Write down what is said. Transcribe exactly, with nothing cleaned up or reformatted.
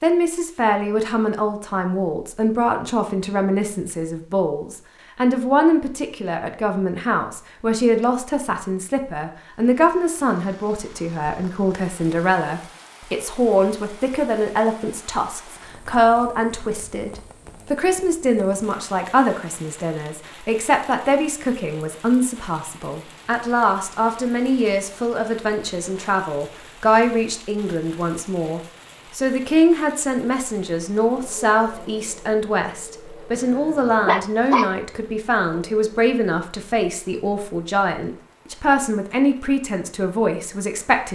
Then Missus Fairlie would hum an old-time waltz and branch off into reminiscences of balls, and of one in particular at Government House, where she had lost her satin slipper, and the governor's son had brought it to her and called her Cinderella. Its horns were thicker than an elephant's tusks, curled and twisted. The Christmas dinner was much like other Christmas dinners, except that Debbie's cooking was unsurpassable. At last, after many years full of adventures and travel, Guy reached England once more. So the king had sent messengers north, south, east and west, but in all the land no knight could be found who was brave enough to face the awful giant. Each person with any pretence to a voice was expected